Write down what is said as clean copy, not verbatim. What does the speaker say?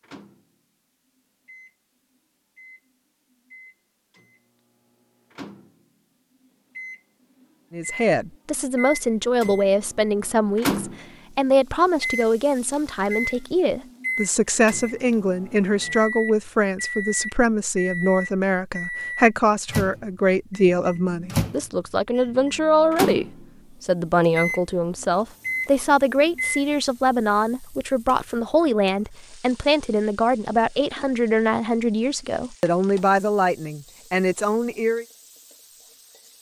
His head. This is the most enjoyable way of spending some weeks, and they had promised to go again sometime and take Edith. The success of England in her struggle with France for the supremacy of North America had cost her a great deal of money. This looks like an adventure already, said the bunny uncle to himself. They saw the great cedars of Lebanon, which were brought from the Holy Land and planted in the garden about 800 or 900 years ago. But only by the lightning, and its own eerie...